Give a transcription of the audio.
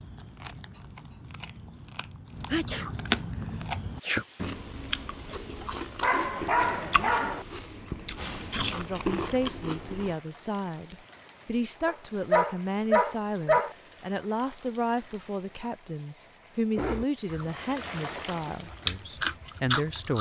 and dropping safely to the other side, that he stuck to it like a man in silence, and at last arrived before the captain, whom he saluted in the handsomest style. And their story